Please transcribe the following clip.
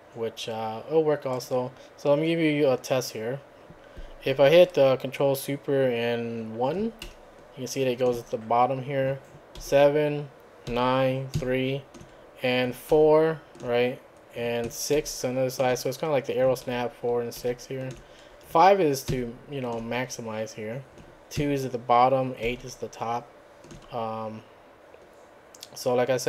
which it'll work also. So let me give you a test here. If I hit the control super and 1, you can see that it goes at the bottom here. 7, 9, 3, and 4, right? And 6 on the other side. So it's kind of like the arrow snap, 4 and 6 here. 5 is to, you know, maximize here. 2 is at the bottom, 8 is the top. So like I said,